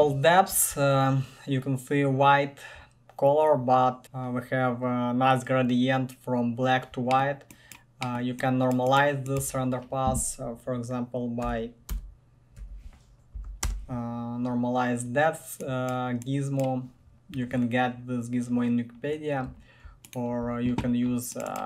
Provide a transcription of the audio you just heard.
All depths, you can see white color, but we have a nice gradient from black to white. You can normalize this render path, for example, by normalize depth gizmo. You can get this gizmo in Wikipedia, or you can use